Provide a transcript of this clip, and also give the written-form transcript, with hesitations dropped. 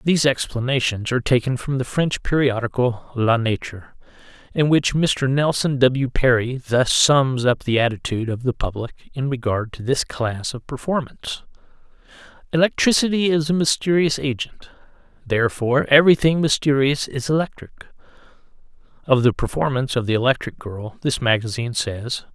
These explanations are taken from the French periodical La Nature, in which Mr. Nelson W. Perry thus sums up the attitude of the public in regard to this class of performance. Electricity is a mysterious agent. Therefore, everything mysterious is electric. Of the performance of the Electric Girl, this magazine says,